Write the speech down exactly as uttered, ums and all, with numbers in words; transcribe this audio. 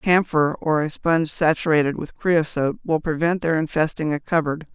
camphor or a sponge saturated with creosote will prevent their infesting a cupboard